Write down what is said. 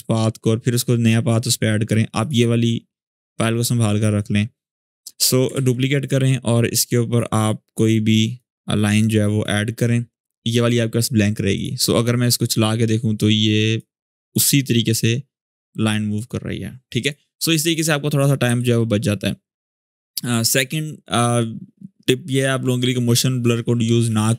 Path को और फिर उसको नया पाथ उस पर ऐड करें। आप ये वाली फाइल को संभाल कर रख लें। सो डुप्लीकेट करें और इसके ऊपर आप कोई भी लाइन जो है वो ऐड करें। ये वाली आपके पास ब्लैंक रहेगी। सो अगर मैं इसको चला के देखूँ तो ये उसी तरीके से लाइन मूव कर रही है, ठीक है। सो इस तरीके से आपको थोड़ा सा टाइम जो है वो बच जाता है। सेकंड टिप ये है आप लोगों के लिए मोशन ब्लर को यूज़ ना